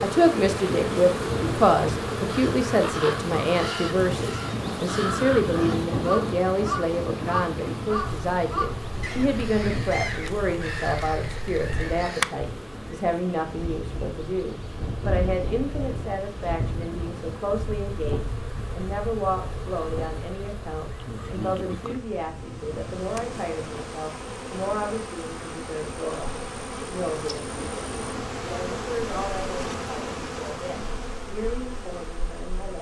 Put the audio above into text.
I took Mr. Dick because acutely sensitive to my aunt's reverses, and sincerely believing that no galley slave or convict first desired it, he had begun to fret and worry himself out of spirits and appetite as having nothing useful to do. But I had infinite satisfaction in being so closely engaged, and never walked slowly on any account, and felt enthusiastically that the more I tired myself, the more I was doing to deserve glory. No good. But I deferred all I was entitled to that, merely informing her in my letter.